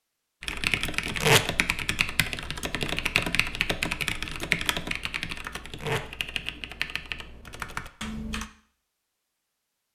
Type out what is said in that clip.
(no speech)